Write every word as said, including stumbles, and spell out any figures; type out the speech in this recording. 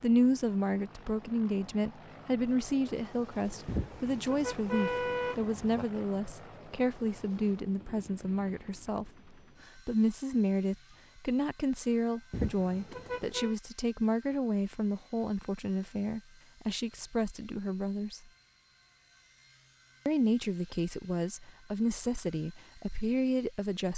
The news of Margaret's broken engagement had been received at Hilcrest with a joyous relief that was nevertheless carefully subdued in the presence of Margaret herself; but Mrs. Merideth could not conceal her joy that she was to take Margaret away from the whole unfortunate affair, as she expressed it to her brothers. The very nature of the case was, of necessity, a period of adjustment.